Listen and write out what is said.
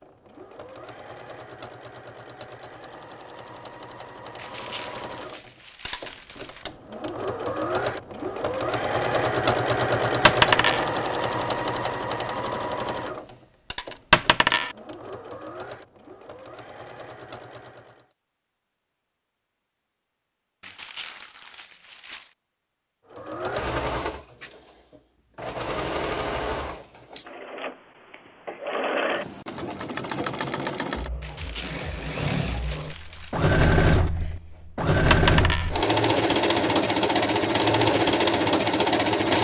(no speech)